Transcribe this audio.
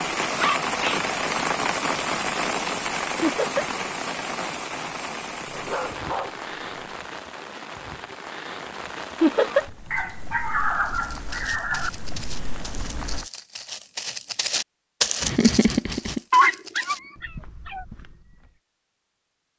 (no speech)